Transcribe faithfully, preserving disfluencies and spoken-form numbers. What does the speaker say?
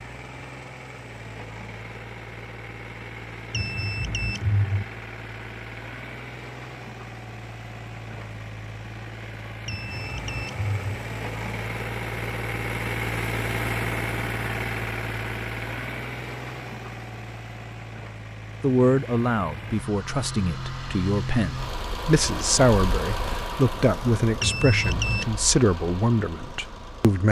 The word aloud before trusting it to your pen. Missus Sowerberry looked up with an expression of considerable wonderment.